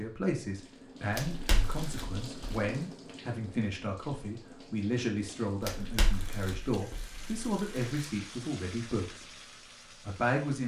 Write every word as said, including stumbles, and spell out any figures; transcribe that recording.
places, and, in consequence, when, having finished our coffee, we leisurely strolled up and opened the carriage door, we saw that every seat was already booked. My bag was in